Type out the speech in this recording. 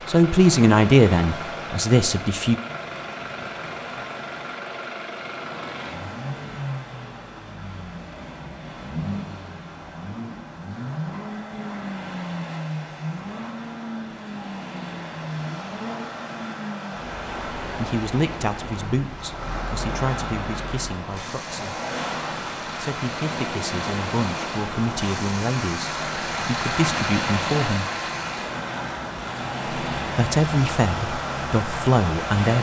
So pleasing an idea, then, as this of the future. And he was licked out of his boots because he tried to do his kissing by proxy. Said he'd give the kisses in a bunch to a committee of young ladies who could distribute them for him. That every Feb doth flow and ebb